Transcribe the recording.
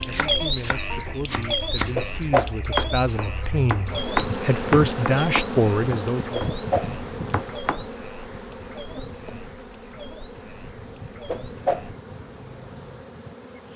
For 15 minutes, the poor beast had been seized with a spasm of pain, had first dashed forward as though